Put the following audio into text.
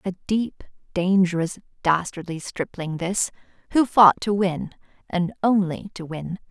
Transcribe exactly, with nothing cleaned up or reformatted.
A deep, dangerous, dastardly stripling this, who fought to win, and only to win.